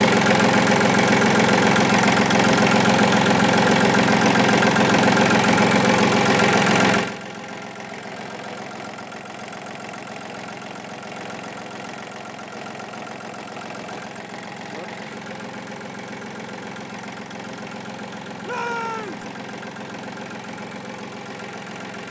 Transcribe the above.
(no speech)